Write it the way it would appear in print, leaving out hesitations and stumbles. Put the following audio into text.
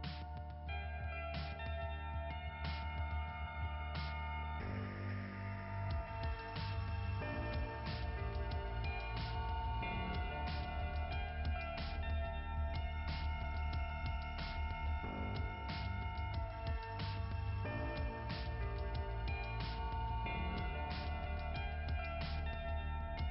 (no speech)